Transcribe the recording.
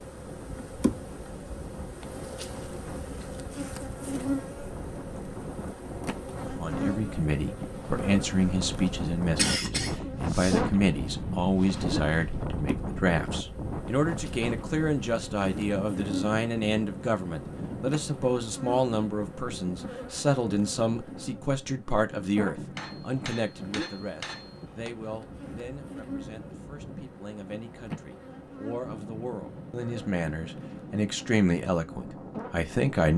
On every committee for answering his speeches and messages, and by the committees always desired to make the drafts. In order to gain a clear and just idea of the design and end of government, let us suppose a small number of persons settled in some sequestered part of the earth, unconnected with the rest. They will then represent the first peopling of any country or of the world. In his manners and extremely eloquent. I think I